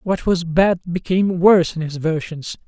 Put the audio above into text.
What was bad became worse in his versions.